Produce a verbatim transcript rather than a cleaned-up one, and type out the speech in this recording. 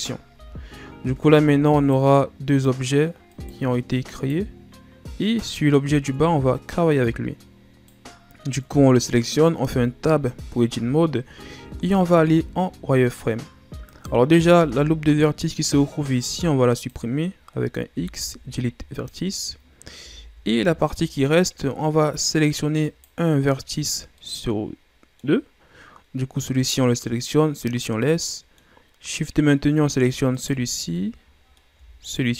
Du coup là maintenant on aura deux objets qui ont été créés et sur l'objet du bas on va travailler avec lui. Du coup on le sélectionne, on fait un tab pour Edit Mode et on va aller en Wireframe. Alors déjà la loupe de vertice qui se retrouve ici on va la supprimer avec un X, Delete Vertice. Et la partie qui reste on va sélectionner un vertice sur deux. Du coup celui-ci on le sélectionne, celui-ci on laisse. Shift et maintenu on sélectionne celui-ci, celui-ci